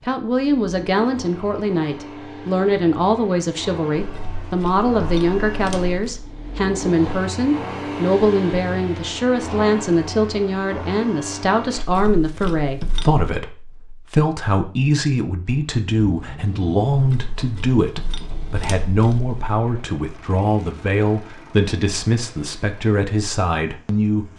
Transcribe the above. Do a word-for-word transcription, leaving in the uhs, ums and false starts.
Count William was a gallant and courtly knight, learned in all the ways of chivalry, the model of the younger cavaliers, handsome in person, noble in bearing, the surest lance in the tilting yard, and the stoutest arm in the foray. Thought of it, felt how easy it would be to do, and longed to do it, but had no more power to withdraw the veil than to dismiss the spectre at his side. Knew